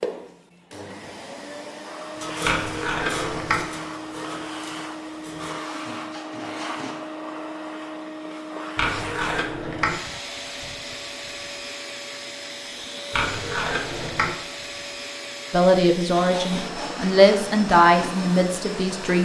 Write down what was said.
Of his origin, and lives and dies in the midst of these dreams.